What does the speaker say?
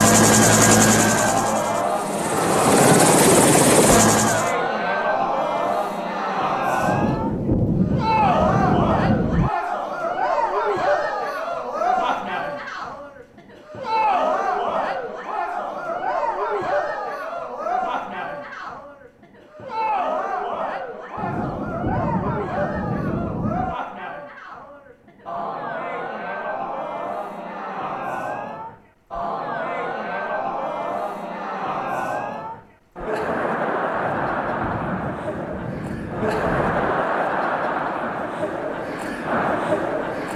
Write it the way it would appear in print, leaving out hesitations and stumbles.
(no speech)